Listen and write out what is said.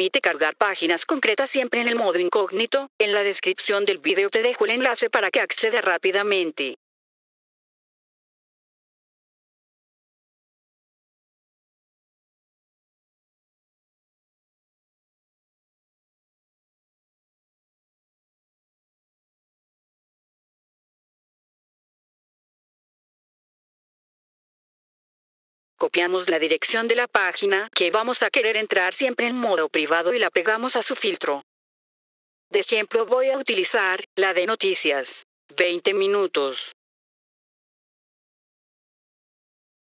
permite cargar páginas concretas siempre en el modo incógnito. En la descripción del video te dejo el enlace para que accedas rápidamente. Copiamos la dirección de la página que vamos a querer entrar siempre en modo privado y la pegamos a su filtro. De ejemplo voy a utilizar la de noticias, 20 minutos.